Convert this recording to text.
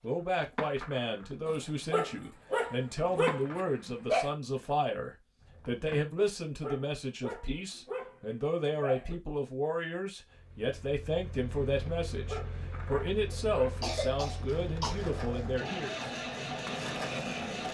Go back, white man, to those who sent you, and tell them the words of the sons of fire, that they have listened to the message of peace, and though they are a people of warriors, yet they thanked him for that message, for in itself it sounds good and beautiful in their ears.